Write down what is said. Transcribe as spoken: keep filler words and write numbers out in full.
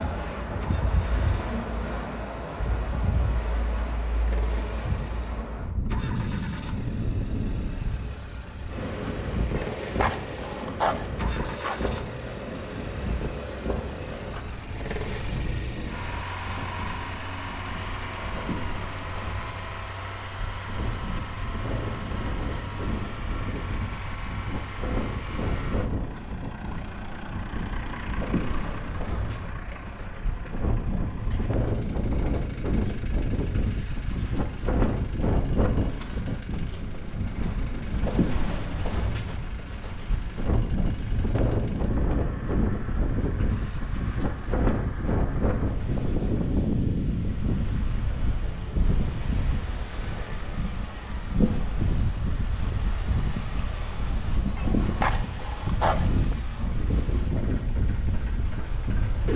(no speech)